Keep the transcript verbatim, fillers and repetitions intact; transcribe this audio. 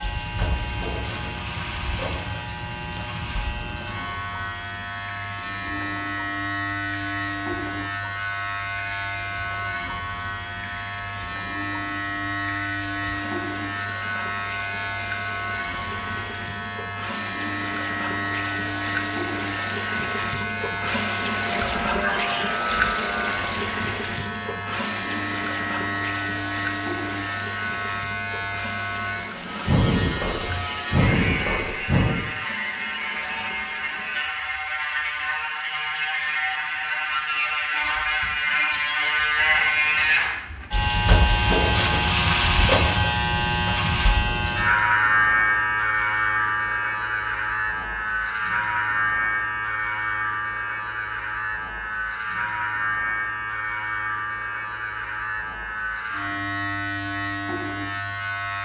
(no speech)